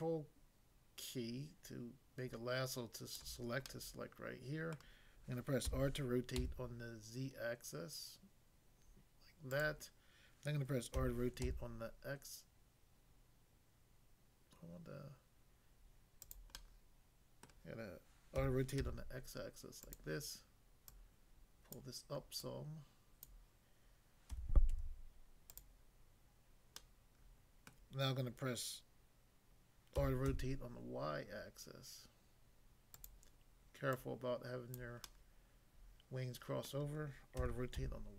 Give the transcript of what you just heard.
Control key to make a lasso to select right here. I'm going to press R to rotate on the Z axis like that. I'm going to press R to rotate on the X. R to rotate on the X axis like this. Pull this up some. Now I'm going to press R to rotate on the Y axis. Careful about having your wings cross over. R to rotate on the